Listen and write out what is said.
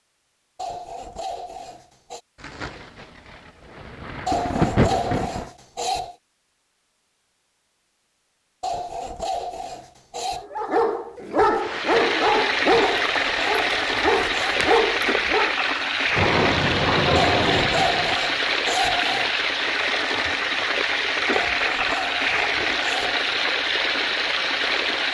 (no speech)